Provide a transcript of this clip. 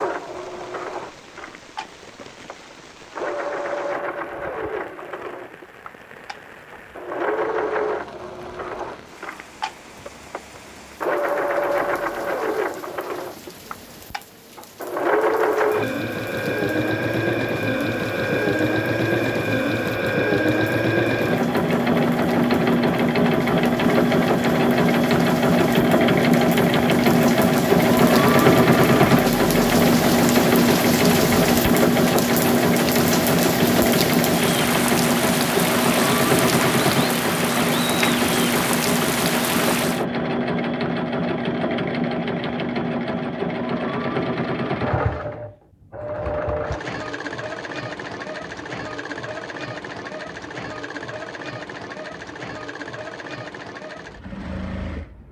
(no speech)